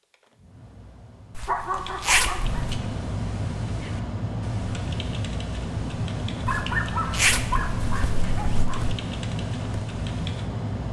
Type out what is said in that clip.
(no speech)